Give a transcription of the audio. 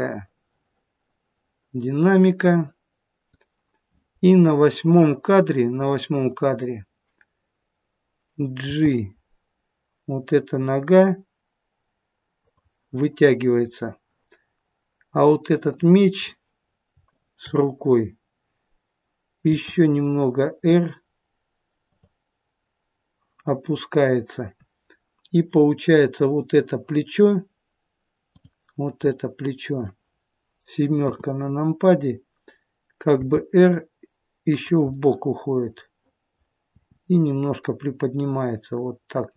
динамика. И на восьмом кадре G, вот эта нога вытягивается. А вот этот меч с рукой, еще немного R опускается. И получается вот это плечо, семерка на нампаде, как бы R еще в бок уходит и немножко приподнимается вот так.